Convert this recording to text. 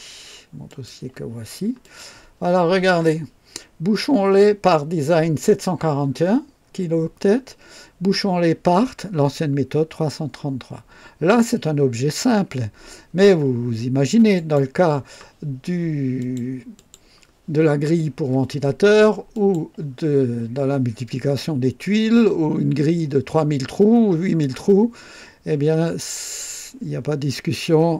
Mon dossier que voici. Alors regardez, bouchon lait par design 741 kilo-octets, bouchon lait part, l'ancienne méthode 333. Là c'est un objet simple, mais vous imaginez dans le cas de la grille pour ventilateur ou dans la multiplication des tuiles ou une grille de 3000 trous ou 8000 trous, eh bien il n'y a pas de discussion,